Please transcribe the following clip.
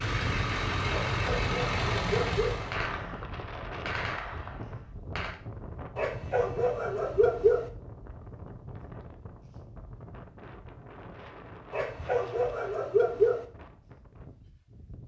(no speech)